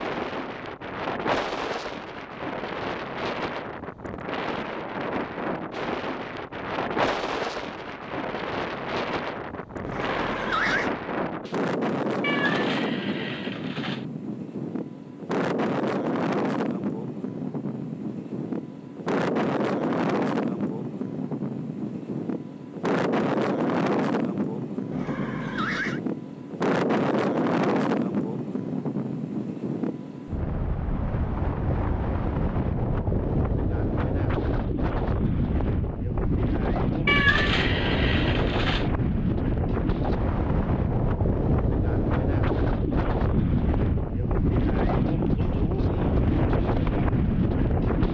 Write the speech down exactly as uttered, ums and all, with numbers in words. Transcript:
Yung, yung puto,